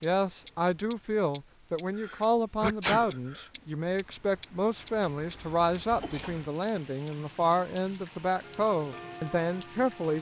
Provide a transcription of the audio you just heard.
Yes, I do feel that when you call upon the Bowdens, you may expect most families to rise up between the landing and the far end of the back cove, and then carefully